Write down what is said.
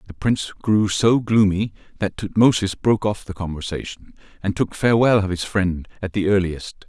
The prince grew so gloomy that Tutmosis broke off the conversation, and took farewell of his friend at the earliest.